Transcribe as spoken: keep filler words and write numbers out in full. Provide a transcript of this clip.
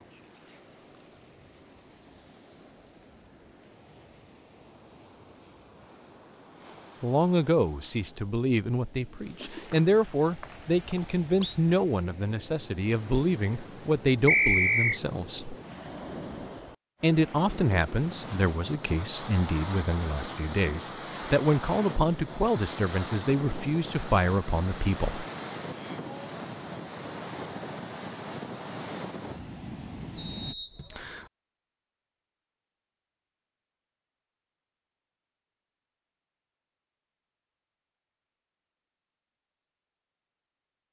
long ago ceased to believe in what they preach, and therefore they can convince no one of the necessity of believing what they don't believe themselves. And it often happens, there was a case, indeed, within the last few days, that when called upon to quell disturbances, they refuse to fire upon the people.